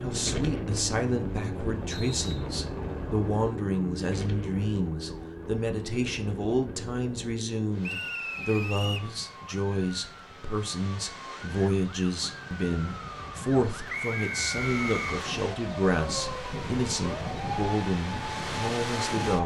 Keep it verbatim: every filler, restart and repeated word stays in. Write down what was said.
How sweet the silent backward tracings, the wanderings as in dreams, the meditation of old times resumed, their loves, joys, persons, voyages been, forth from its sunny nook of sheltered grass, innocent, golden, calm as the dawn.